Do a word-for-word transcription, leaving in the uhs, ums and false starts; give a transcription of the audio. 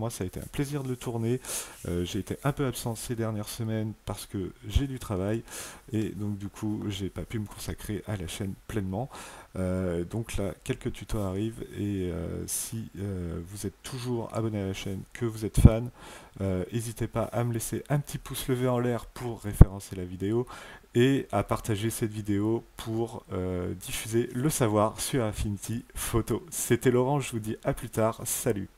Moi, ça a été un plaisir de le tourner. Euh, j'ai été un peu absent ces dernières semaines parce que j'ai du travail et donc du coup, j'ai pas pu me consacrer à la chaîne pleinement. Euh, donc là, quelques tutos arrivent et euh, si euh, vous êtes toujours abonné à la chaîne, que vous êtes fan, euh, n'hésitez pas à me laisser un petit pouce levé en l'air pour référencer la vidéo et à partager cette vidéo pour euh, diffuser le savoir sur Affinity Photo. C'était Laurent, je vous dis à plus tard, salut.